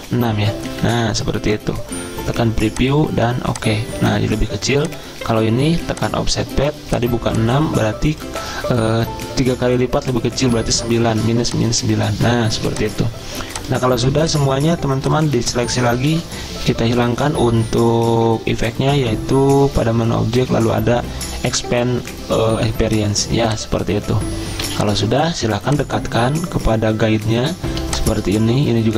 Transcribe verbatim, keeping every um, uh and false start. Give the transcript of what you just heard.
enam ya. Nah seperti itu, tekan preview dan oke okay. Nah jadi lebih kecil. Kalau ini tekan offset pad, tadi bukan enam berarti eh, tiga kali lipat lebih kecil, berarti sembilan, minus minus sembilan. Nah seperti itu. Nah kalau sudah semuanya teman-teman diseleksi lagi, kita hilangkan untuk efeknya, yaitu pada menu objek lalu ada expand uh, experience ya, seperti itu. Kalau sudah silahkan dekatkan kepada guide-nya seperti ini. Ini juga